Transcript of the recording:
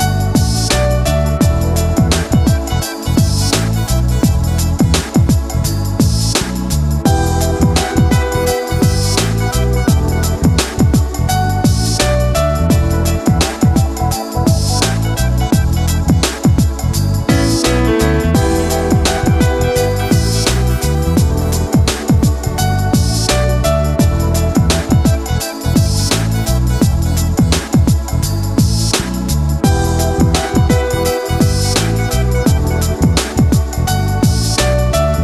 (no speech)